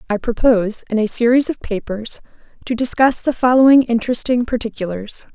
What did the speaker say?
I propose, in a series of papers, to discuss the following interesting particulars.